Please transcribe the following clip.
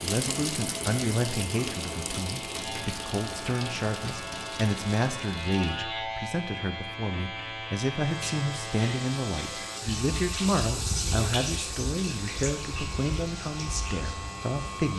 resolute and unrelenting hatred of the tomb, its cold, stern sharpness, and its mastered rage, presented her before me as if I had seen her standing in the light. You live here tomorrow, I'll have your story and your character proclaimed on the common stair. Saw a figure